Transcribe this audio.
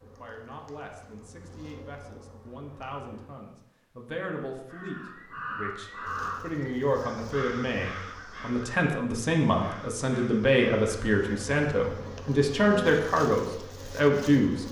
require not less than 68 vessels of 1,000 tons, a veritable fleet, which, putting New York on the 3rd of May, on the 10th of the same month, ascended the Bay of Espiritu Santo and discharged their cargoes without dues